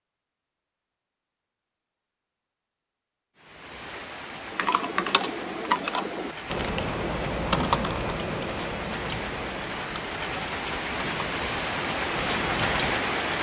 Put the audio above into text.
(no speech)